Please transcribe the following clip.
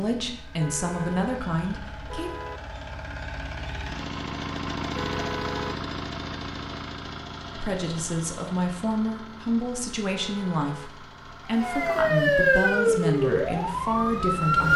and some of another kind came. Prejudices of my former humble situation in life, and forgotten the bellows mender in far different